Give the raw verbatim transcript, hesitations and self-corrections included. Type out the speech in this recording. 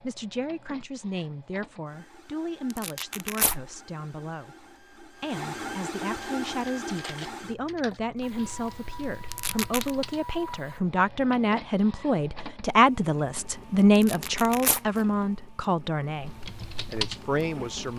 Mister Jerry Cruncher's name, therefore, duly embellished the doorposts down below. And, as the afternoon shadows deepened, the owner of that name himself appeared, from overlooking a painter whom Doctor Manette had employed to add to the list the name of Charles Evrémonde called Darnay. And its frame was surmounted